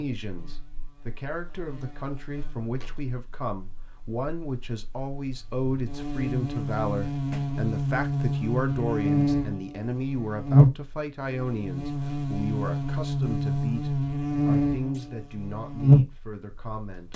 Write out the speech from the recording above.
Polynesians, the character of the country from which we have come, one which has always owed its freedom to valour, and the fact that you are Dorians, and the enemy you are about to fight Ionians, whom you are accustomed to beat, are things that do not need further comment.